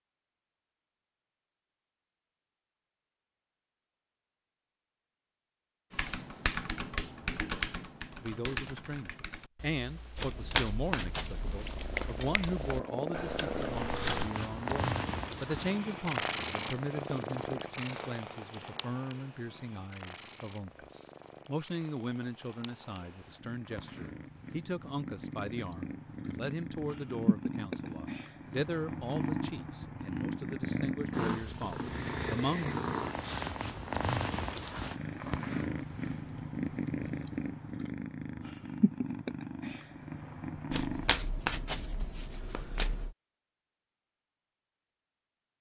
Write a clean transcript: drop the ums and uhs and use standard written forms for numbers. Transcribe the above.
be those of a stranger, and, what was still more inexplicable, of one who bore all the distinctive marks of the Huron warrior. But the change of posture had permitted Duncan to exchange glances with the firm and piercing eyes of Uncas. Motioning the women and children aside with a stern gesture, he took Uncas by the arm and led him toward the door of the council lodge. Thither all the chiefs and most of the distinguished warriors followed, among